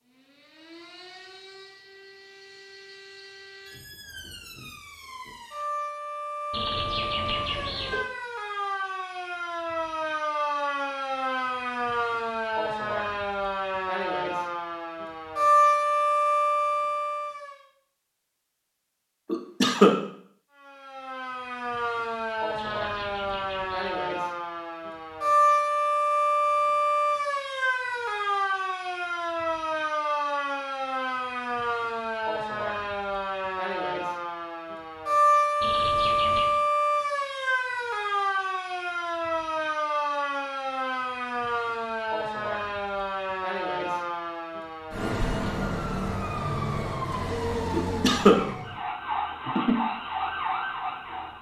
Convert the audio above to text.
(no speech)